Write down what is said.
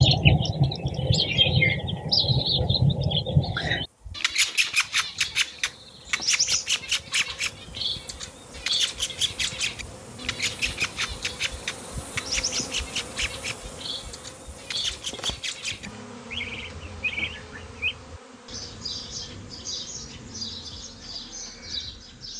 (no speech)